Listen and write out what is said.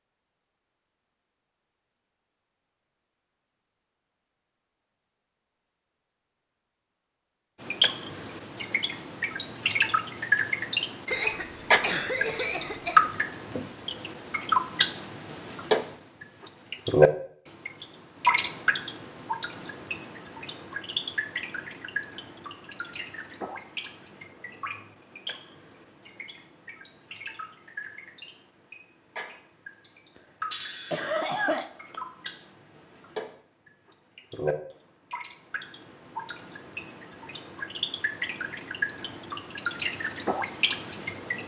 Nah, nah,